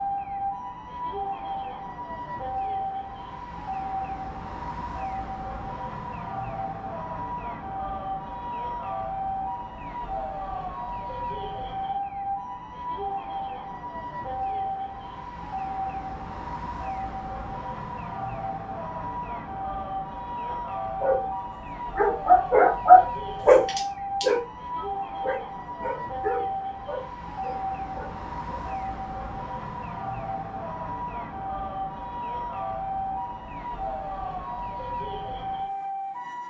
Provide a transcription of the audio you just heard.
(no speech)